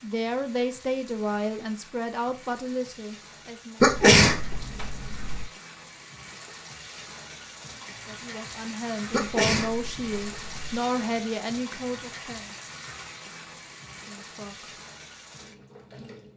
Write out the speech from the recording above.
There they stayed a while and spread out but a little, as but he was unhelmed and bore no shield, nor had he any coat of fence.